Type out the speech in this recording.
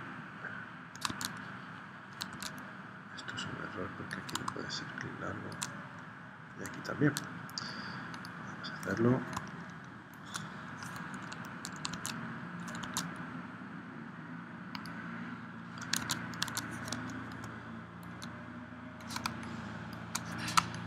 Esto es un error porque aquí no puede ser clic largo y aquí también. Vamos a hacerlo.